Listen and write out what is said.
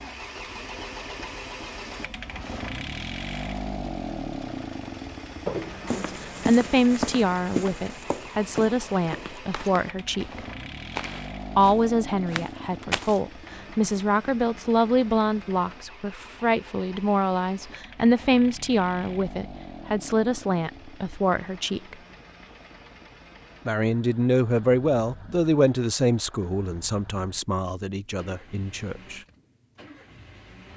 And the famous tiara with it had slid aslant athwart her cheek. All was as Henriette had foretold. Mrs. Rockerbilt's lovely blonde locks were frightfully demoralized, and the famous tiara with it had slid aslant athwart her cheek. Marion didn't know her very well, though they went to the same school and sometimes smiled at each other in church.